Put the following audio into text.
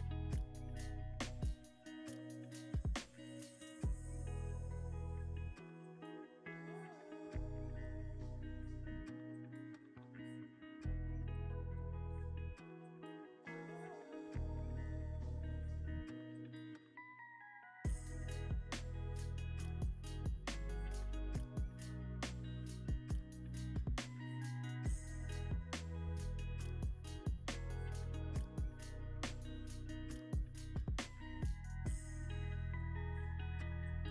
(no speech)